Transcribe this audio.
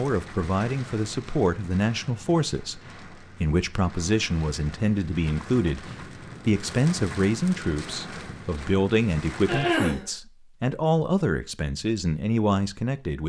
of providing for the support of the national forces, in which proposition was intended to be included the expense of raising troops, of building and equipping fleets, and all other expenses in any wise connected with